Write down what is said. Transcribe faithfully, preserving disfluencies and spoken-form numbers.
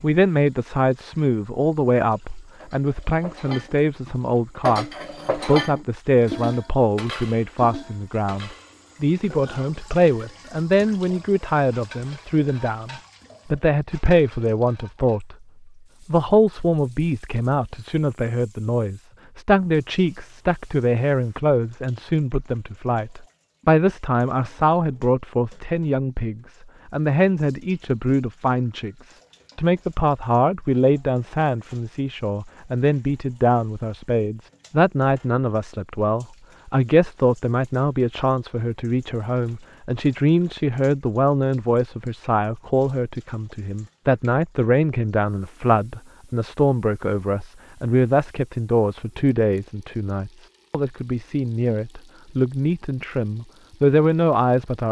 We then made the sides smooth all the way up, and with planks and the staves of some old carts, built up the stairs round a pole which we made fast in the ground. These he brought home to play with, and then, when he grew tired of them, threw them down. But they had to pay for their want of thought. The whole swarm of bees came out as soon as they heard the noise, stung their cheeks, stuck to their hair and clothes, and soon put them to flight. By this time our sow had brought forth ten young pigs, and the hens had each a brood of fine chicks. To make the path hard, we laid down sand from the seashore, and then beat it down with our spades. That night none of us slept well. Our guest thought there might now be a chance for her to reach her home, and she dreamed she heard the well-known voice of her sire call her to come to him. That night the rain came down in a flood, and a storm broke over us, and we were thus kept indoors for two days and two nights. All that could be seen near it looked neat and trim, though there were no eyes but our